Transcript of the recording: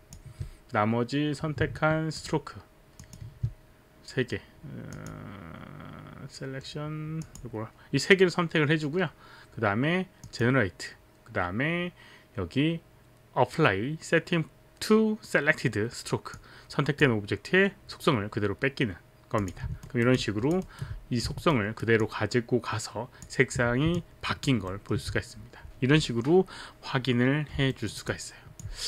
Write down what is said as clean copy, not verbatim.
나머지 선택한 스트로크 3개 셀렉션 이 3개를 선택을 해주고요. 그 다음에 제너레이트, 그 다음에 여기 apply setting to selected stroke 선택된 오브젝트의 속성을 그대로 뺏기는 겁니다. 그럼 이런 식으로 이 속성을 그대로 가지고 가서 색상이 바뀐 걸 볼 수가 있습니다. 이런 식으로 확인을 해 줄 수가 있어요.